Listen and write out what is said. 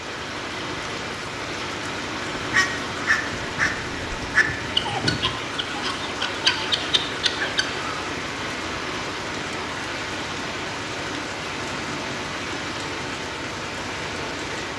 (no speech)